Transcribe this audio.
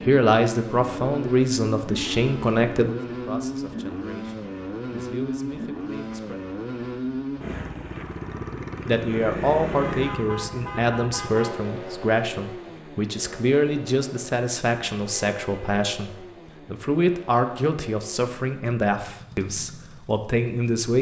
Here lies the profound reason of the shame connected with the process of generation. This view is mythically expressed that we are all partakers in Adam's first transgression, which is clearly just the satisfaction of sexual passion, and through it are guilty of suffering and death. Obtained in this way